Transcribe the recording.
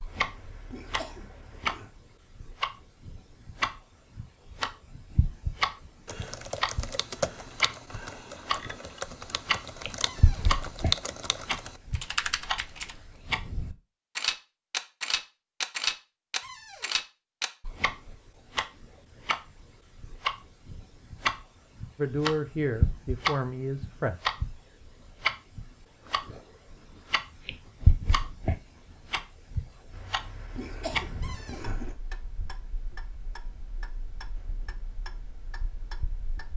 Troubadour here before me is fresh.